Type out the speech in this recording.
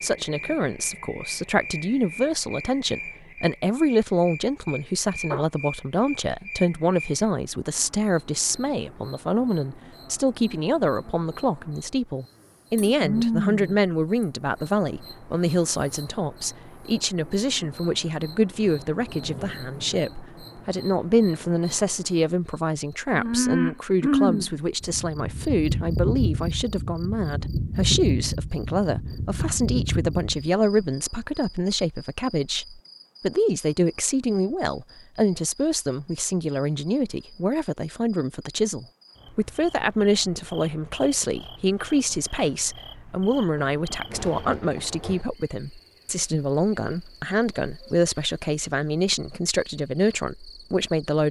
Such an occurrence, of course, attracted universal attention, and every little old gentleman who sat in a leather-bottomed armchair turned one of his eyes with a stare of dismay upon the phenomenon, still keeping the other upon the clock in the steeple. In the end, the 100 men were ringed about the valley, on the hillsides and tops, each in a position from which he had a good view of the wreckage of the Han ship. Had it not been for the necessity of improvising traps and crude clubs with which to slay my food, I believe I should have gone mad. Her shoes, of pink leather, are fastened each with a bunch of yellow ribbons puckered up in the shape of a cabbage. But these they do exceedingly well, and intersperse them with singular ingenuity wherever they find room for the chisel. With further admonition to follow him closely, he increased his pace, and Wilmer and I were taxed to our utmost to keep up with him. It consisted of a long gun, a handgun, with a special case of ammunition constructed of inertron, which made the load